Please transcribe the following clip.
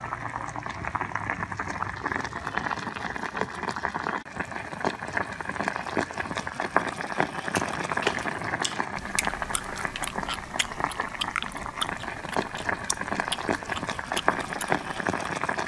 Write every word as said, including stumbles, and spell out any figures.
(no speech)